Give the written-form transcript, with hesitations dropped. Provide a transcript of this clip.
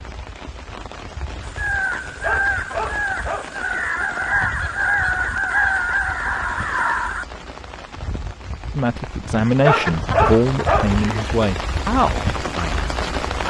Systematic examination, Paul making his way. Ow!